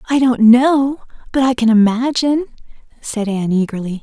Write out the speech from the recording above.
"I don't know, but I can imagine," said Anne eagerly.